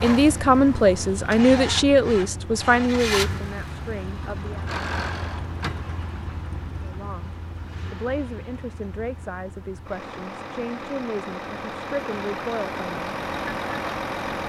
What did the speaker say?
In these common places, I knew that she, at least, was finding relief in that spring of the afternoon. So long. The blaze of interest in Drake's eyes at these questions changed to amazement and stricken recoil from them.